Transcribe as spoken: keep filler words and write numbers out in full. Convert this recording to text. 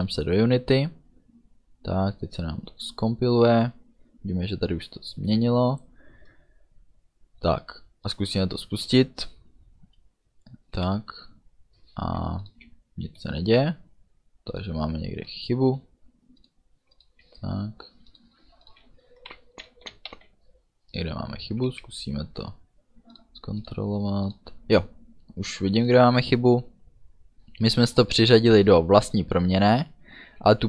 se do Unity. Tak, teď se nám to zkompiluje. Vidíme, že tady už to změnilo. Tak, a zkusíme to spustit. Tak, a nic se neděje. Takže máme někde chybu. Tak. Někde máme chybu, zkusíme to zkontrolovat. Jo, už vidím, kde máme chybu. My jsme si to přiřadili do vlastní proměnné, ale tu